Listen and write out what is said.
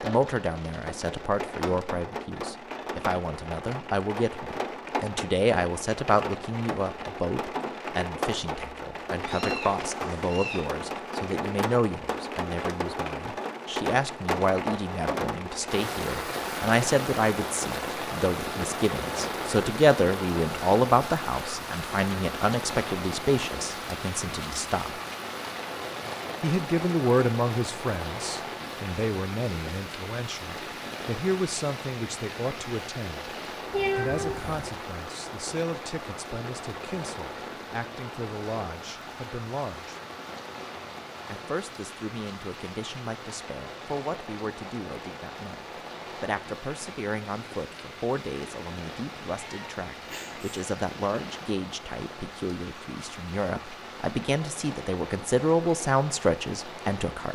The motor down there I set apart for your private use. If I want another, I will get one. And today I will set about looking you up a boat and fishing tackle, and cut a cross on the bow of yours, so that you may know yours, and never use mine. She asked me while eating that morning to stay here, and I said that I would see, though with misgivings. So together we went all about the house, and finding it unexpectedly spacious, I consented to stop. He had given the word among his friends, and they were many and influential, that here was something which they ought to attend, and as a consequence, the sale of tickets by Mr. Kinsler, acting for the lodge, had been large. At first this threw me into a condition like despair, for what we were to do I did not know. But after persevering on foot for 4 days along a deep rusted track, which is of that large gauge type peculiar to Eastern Europe, I began to see that there were considerable sound stretches, and took heart.